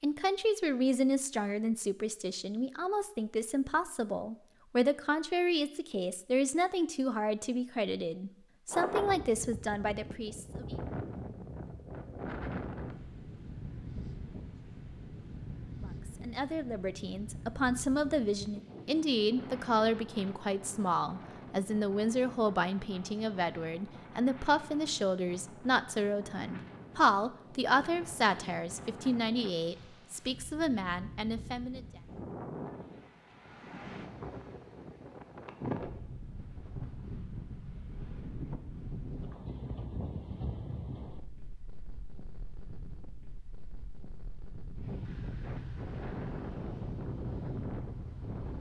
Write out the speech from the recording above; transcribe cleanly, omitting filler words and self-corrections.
In countries where reason is stronger than superstition, we almost think this impossible. Where the contrary is the case, there is nothing too hard to be credited. Something like this was done by the priests of and other libertines upon some of the vision. Indeed, the collar became quite small, as in the Windsor Holbein painting of Edward, and the puff in the shoulders not so rotund. Paul, the author of Satires, 1598, speaks of a man and effeminate death.